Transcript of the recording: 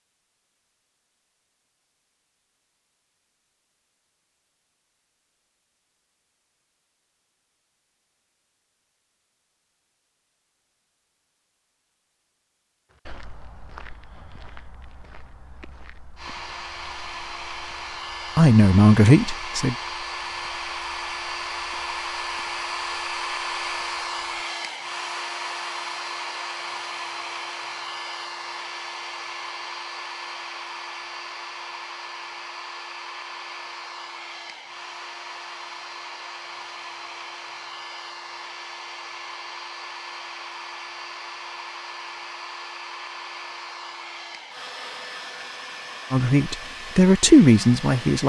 "I know Marguerite," he said. "Marguerite, there are 2 reasons why he is like